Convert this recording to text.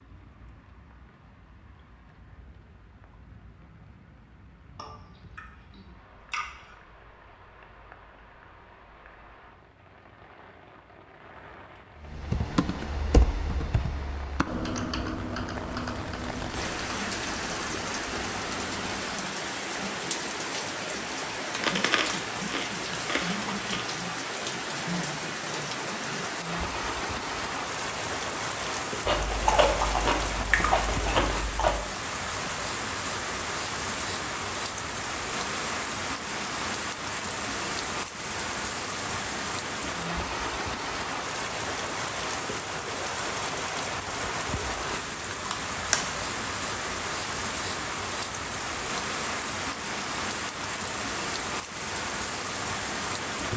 (no speech)